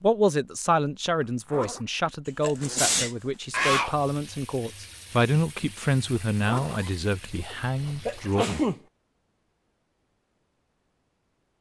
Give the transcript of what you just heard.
What was it that silenced Sheridan's voice and shattered the golden sceptre with which he swayed parliaments and courts? If I do not keep friends with her now, I deserve to be hanged, drawn.